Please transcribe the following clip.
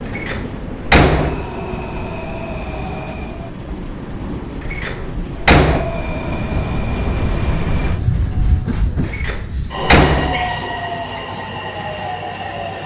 (no speech)